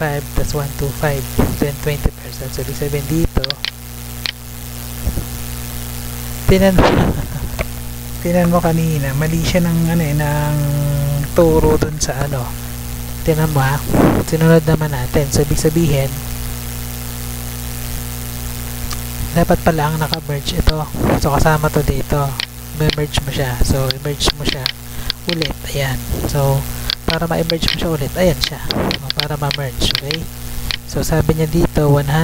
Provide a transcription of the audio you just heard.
plus 125, then 20%. So, ibig sabihin dito, tinan mo kanina, mali siya ng, ng turo dun sa tinan mo sinunod naman natin. So, ibig sabihin, dapat pala ang naka-merge ito. So, kasama to dito. Merge mo siya. So, i-merge mo siya ulit. Ayan. So, para ma-merge mo siya ulit, ayan siya. Para ma-merge. Okay? So, sabi niya dito, 100